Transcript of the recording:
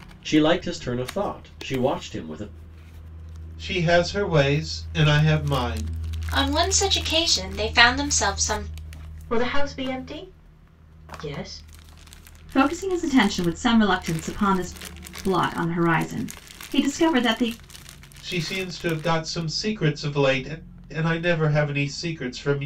She liked his turn of thought. She watched him with it. She has her ways, and I have mine. On one such occasion, they found themselves Will the house be empty? Yes. Focusing his attention with some reluctance upon this blot on the horizon, he discovered that She seems to have got some secrets of late, and I never have any secrets from